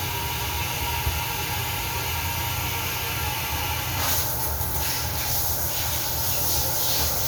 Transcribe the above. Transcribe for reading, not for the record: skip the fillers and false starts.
(no speech)